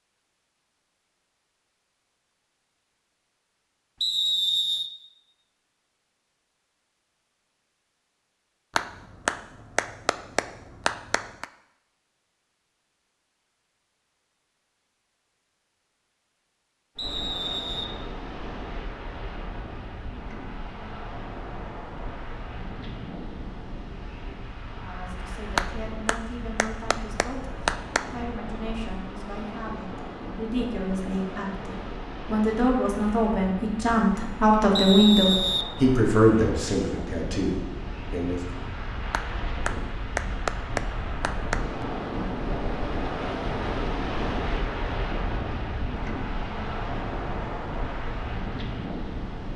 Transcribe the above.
Ridiculously active. When the door was not open, it jumped out of the window. He preferred them simply tattooed in his.